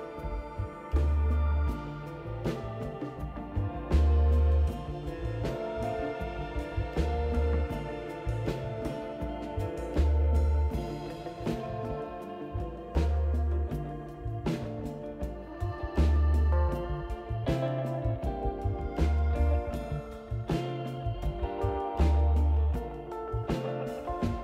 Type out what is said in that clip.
(no speech)